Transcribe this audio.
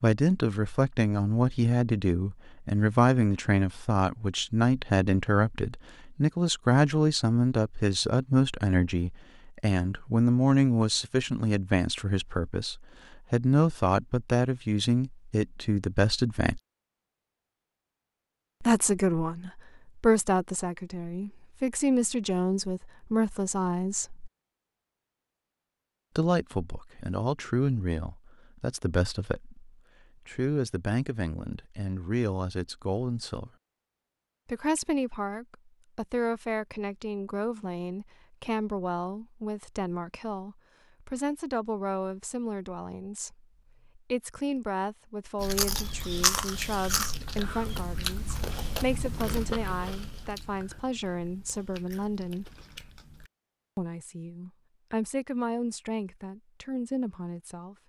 By dint of reflecting on what he had to do, and reviving the train of thought which night had interrupted, Nicholas gradually summoned up his utmost energy, and, when the morning was sufficiently advanced for his purpose, had no thought but that of using it to the best advantage. "That's a good one," burst out the secretary, fixing Mr. Jones with mirthless eyes. "Delightful book, and all true and real. That's the best of it. True as the Bank of England, and real as its gold and silver." The Crespigny Park, a thoroughfare connecting Grove Lane, Camberwell, with Denmark Hill, presents a double row of similar dwellings. Its clean breath, with foliage of trees and shrubs in front gardens, makes it pleasant to the eye that finds pleasure in suburban London. "When I see you, I'm sick of my own strength that turns in upon itself.